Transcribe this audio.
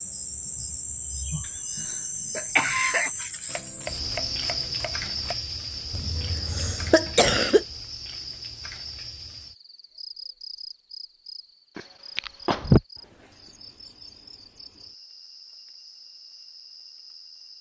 (no speech)